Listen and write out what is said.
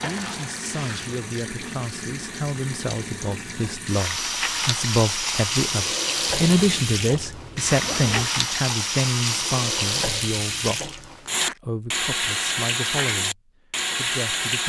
Age and society of the upper classes held themselves above this law, as above every other. In addition to this, he set things which had the genuine sparkle of the old rock, over couplets like the following, addressed to the